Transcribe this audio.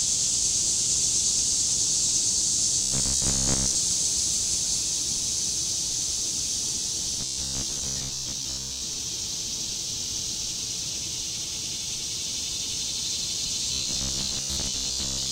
(no speech)